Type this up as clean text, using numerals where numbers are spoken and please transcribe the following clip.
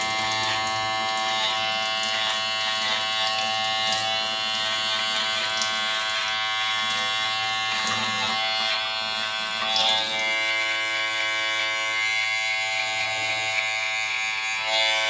(no speech)